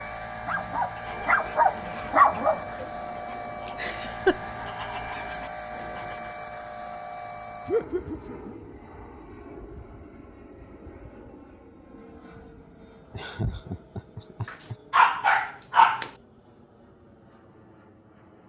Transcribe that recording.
(no speech)